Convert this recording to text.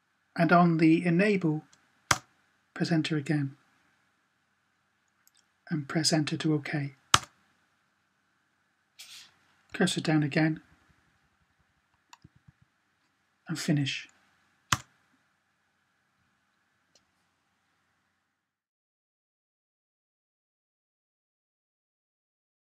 and on the enable, press enter again and press enter to OK. Cursor down again and finish.